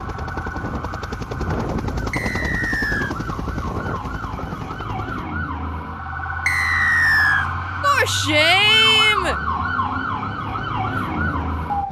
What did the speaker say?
For shame!